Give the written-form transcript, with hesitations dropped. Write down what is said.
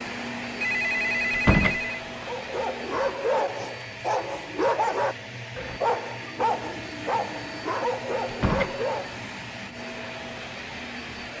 (no speech)